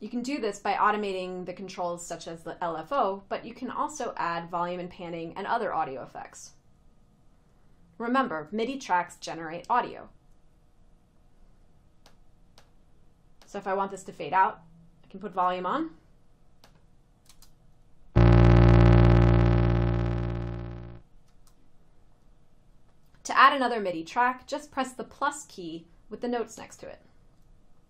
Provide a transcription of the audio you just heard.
You can do this by automating the controls such as the LFO, but you can also add volume and panning and other audio effects. Remember, MIDI tracks generate audio. So if I want this to fade out, I can put volume on. To add another MIDI track, just press the plus key with the notes next to it.